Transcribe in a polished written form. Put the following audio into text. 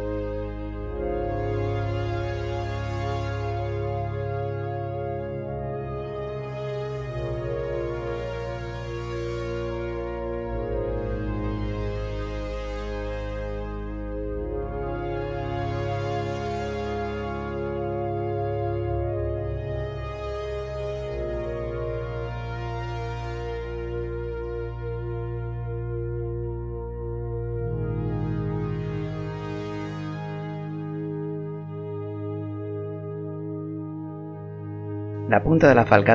La punta de la falcata